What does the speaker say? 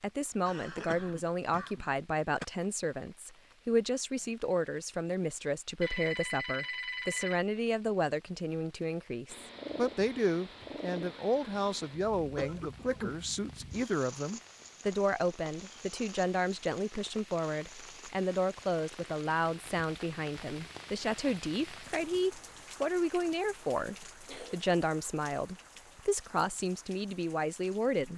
At this moment, the garden was only occupied by about 10 servants, who had just received orders from their mistress to prepare the supper, the serenity of the weather continuing to increase. But they do, and an old house of Yellow Wing, the Flicker, suits either of them. The door opened, the 2 gendarmes gently pushed him forward, and the door closed with a loud sound behind him. "The Chateau d'If?" cried he. "What are we going there for?" The gendarme smiled. "This cross seems to me to be wisely awarded.